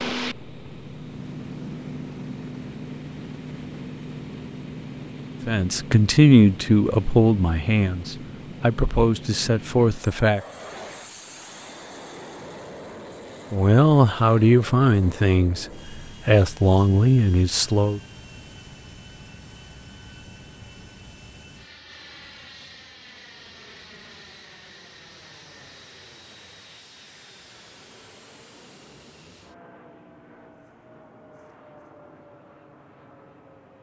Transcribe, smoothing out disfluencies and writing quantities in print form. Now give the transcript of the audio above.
Fence continued to uphold my hands. I proposed to set forth the fact. "Well, how do you find things?" asked Longley in his slow.